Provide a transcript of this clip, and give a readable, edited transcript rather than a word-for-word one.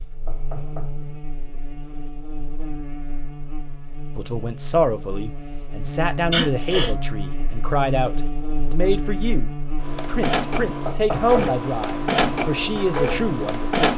Buttel went sorrowfully and sat down under the hazel tree and cried out, "Made for you! Prince, prince, take home thy bride, for she is the true one that sits